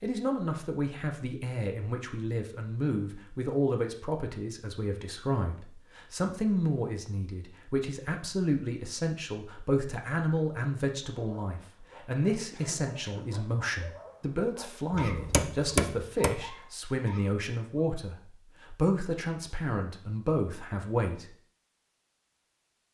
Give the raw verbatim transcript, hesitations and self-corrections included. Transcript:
It is not enough that we have the air in which we live and move with all of its properties as we have described. Something more is needed, which is absolutely essential both to animal and vegetable life, and this essential is motion. The birds fly in it, just as the fish swim in the ocean of water. Both are transparent and both have weight.